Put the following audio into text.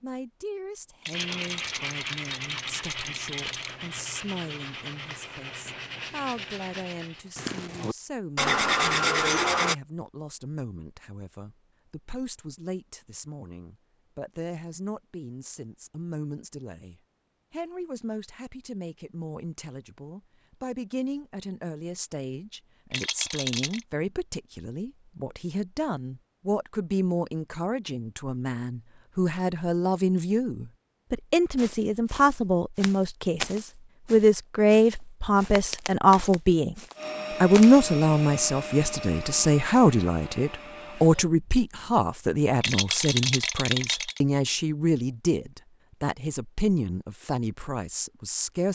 "My dearest Henry," cried Mary, stopping short, and smiling in his face, "how glad I am to see you so much annoyed." "I have not lost a moment, however. The post was late this morning, but there has not been since a moment's delay." Henry was most happy to make it more intelligible by beginning at an earlier stage and explaining very particularly what he had done. What could be more encouraging to a man who had her love in view? But intimacy is impossible in most cases with this grave, pompous, and awful being. "I will not allow myself yesterday to say how delighted, or to repeat half that the Admiral said in his praise, as she really did, that his opinion of Fanny Price was scarcely